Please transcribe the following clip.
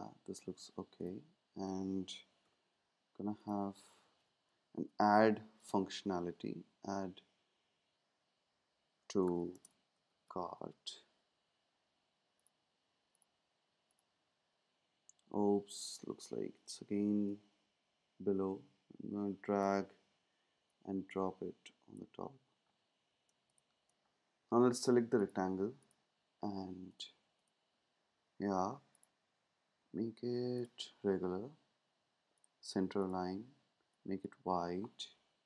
this looks okay, and gonna have an add functionality, add to cart. Oops, looks like it's again below. I'm going to drag and drop it on the top. Now let's select the rectangle and yeah, make it regular, center line, make it white,